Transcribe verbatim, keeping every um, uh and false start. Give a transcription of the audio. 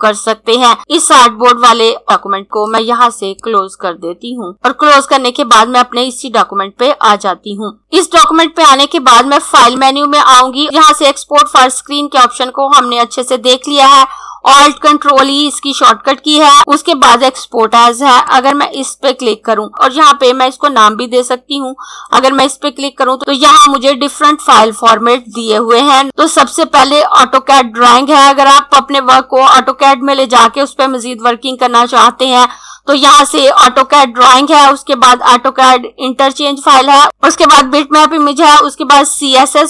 कर सकते हैं। इस आर्ट बोर्ड वाले डॉक्यूमेंट को मैं यहाँ से क्लोज कर देती हूँ और क्लोज करने के बाद मैं अपने इसी डॉक्यूमेंट पे आ जाती हूँ। इस डॉक्यूमेंट पे आने के बाद मैं फाइल मेन्यू में आऊंगी। यहाँ से एक्सपोर्ट फॉर स्क्रीन के ऑप्शन को हमने अच्छे से देख लिया है। ऑल्ट कंट्रोल ई इसकी शॉर्टकट की है। उसके बाद एक्सपोर्ट एज है। अगर मैं इस पे क्लिक करूं और यहाँ पे मैं इसको नाम भी दे सकती हूँ। अगर मैं इस पे क्लिक करूं तो यहाँ मुझे डिफरेंट फाइल फॉर्मेट दिए हुए हैं। तो सबसे पहले ऑटोकैड ड्राइंग है। अगर आप अपने वर्क को ऑटोकैड में ले जाके उस पर मजीद वर्किंग करना चाहते हैं तो यहाँ से ऑटोकैड ड्राइंग है। उसके बाद ऑटोकैड इंटरचेंज फाइल है। उसके बाद बिटमैप इमेज है। उसके बाद सी एस एस